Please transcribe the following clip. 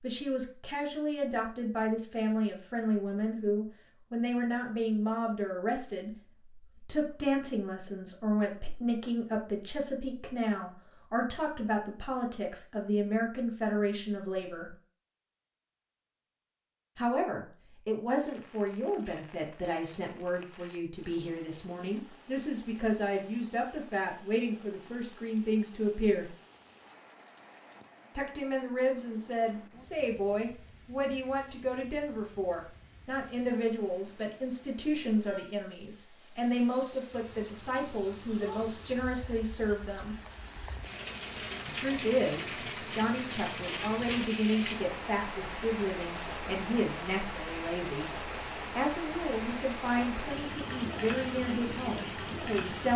but she was casually adopted by this family of friendly women who, when they were not being mobbed or arrested, took dancing lessons or went picnicking up the Chesapeake Canal or talked about the politics of the American Federation of Labor. However, it wasn't for your benefit that I sent word for you to be here this morning. This is because I have used up the fat waiting for the first green things to appear. Tucked him in the ribs and said, "Say, boy, what do you want to go to Denver for?" Not individuals, but institutions are the enemies, and they most afflict the disciples who the most generously serve them. Truth is, Johnny Chuck was already beginning to get fat with good living, and he is naturally lazy. As a rule, he could find plenty to eat very near his home, so he seldom